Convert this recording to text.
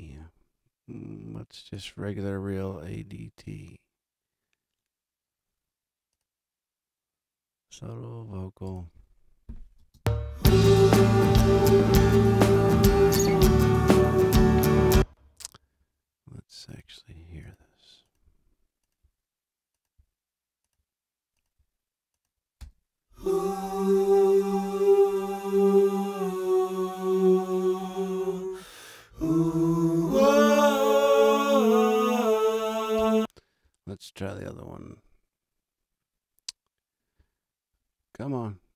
What's just regular real ADT? Solo vocal. Let's actually hear this. Let's try the other one. Come on.